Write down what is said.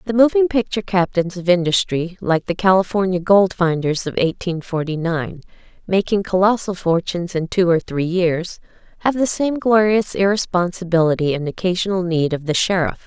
The moving picture captains of industry, like the California gold finders of 1849, making colossal fortunes in 2 or 3 years, have the same glorious irresponsibility and occasional need of the sheriff.